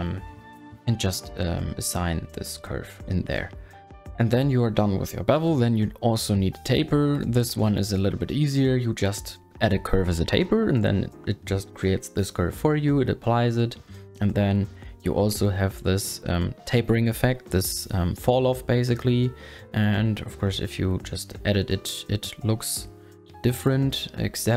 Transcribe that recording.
and just assign this curve in there. And then you are done with your bevel. Then you also need a taper. This one is a little bit easier. You just add a curve as a taper, and then it just creates this curve for you. It applies it, and then you also have this tapering effect, this fall off basically. And of course, if you just edit it, it looks different, except